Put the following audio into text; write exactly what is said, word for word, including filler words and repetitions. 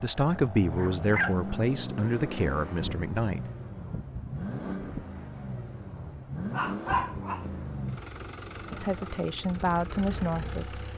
The stock of beaver was therefore placed under the care of Mister McKnight. Hesitation bowed to Miss Northwood.